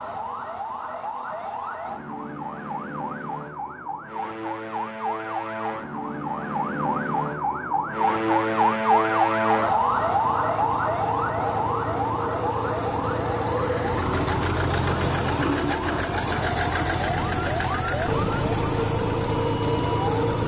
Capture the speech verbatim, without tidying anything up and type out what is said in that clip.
(no speech)